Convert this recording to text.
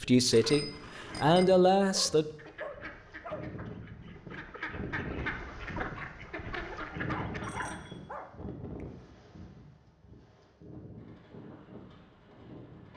city, and alas, the...